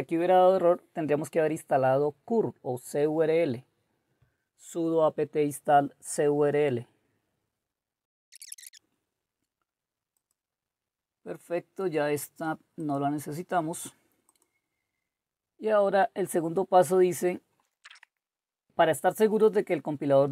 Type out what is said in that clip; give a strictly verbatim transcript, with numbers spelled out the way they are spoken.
Aquí hubiera dado error, tendríamos que haber instalado curl o curl, sudo apt install curl. Perfecto, ya esta no la necesitamos. Y ahora el segundo paso dice, para estar seguros de que el compilador